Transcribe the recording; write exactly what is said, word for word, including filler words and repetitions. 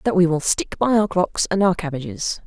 that we will stick by our clocks and our cabbages.